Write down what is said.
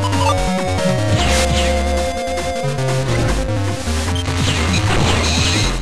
(no speech)